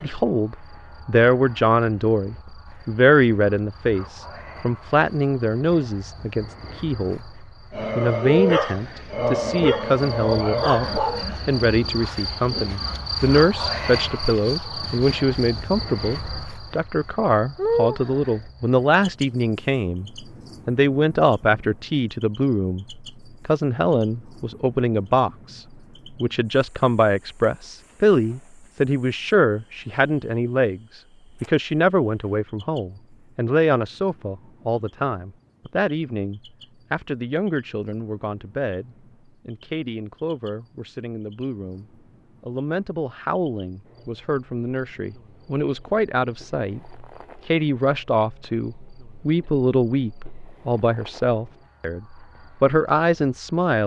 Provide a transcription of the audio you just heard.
Behold, there were John and Dorry, very red in the face, from flattening their noses against the keyhole, in a vain attempt to see if Cousin Helen were up and ready to receive company. The nurse fetched a pillow, and when she was made comfortable, Dr. Carr called to the little. When the last evening came, and they went up after tea to the blue room, Cousin Helen was opening a box, which had just come by express. Billy said he was sure she hadn't any legs, because she never went away from home, and lay on a sofa all the time. But that evening, after the younger children were gone to bed, and Katy and Clover were sitting in the blue room, a lamentable howling was heard from the nursery. When it was quite out of sight, Katy rushed off to weep a little weep all by herself, but her eyes and smile